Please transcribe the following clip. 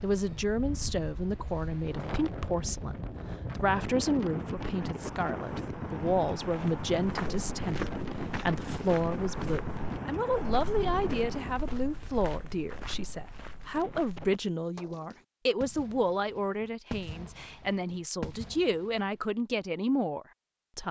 There was a German stove in the corner made of pink porcelain. The rafters and roof were painted scarlet, the walls were of magenta distemper, and the floor was blue. "And what a lovely idea to have a blue floor, dear," she said. "How original you are. It was the wool I ordered at Haines, and then he sold it you, and I couldn't get any more."